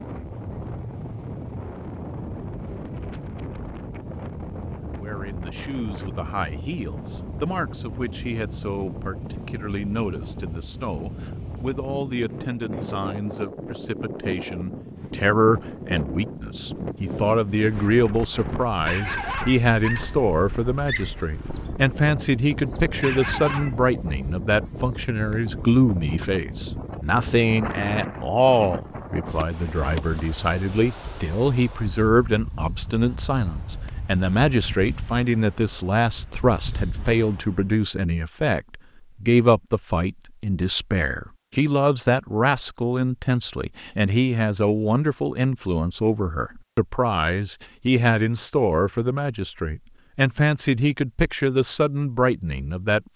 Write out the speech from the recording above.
Wearing the shoes with the high heels, the marks of which he had so particularly noticed in the snow, with all the attendant signs of precipitation, terror, and weakness, he thought of the agreeable surprise he had in store for the magistrate, and fancied he could picture the sudden brightening of that functionary's gloomy face. "Nothing at all," replied the driver, decidedly. Still he preserved an obstinate silence, and the magistrate, finding that this last thrust had failed to produce any effect, gave up the fight in despair. She loves that rascal intensely, and he has a wonderful influence over her. Surprise he had in store for the magistrate, and fancied he could picture the sudden brightening of that